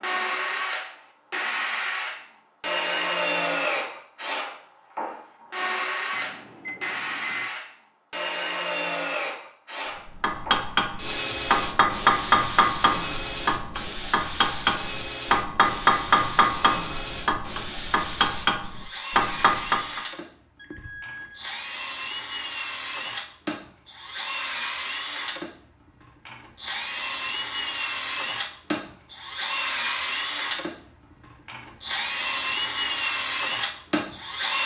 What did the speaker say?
(no speech)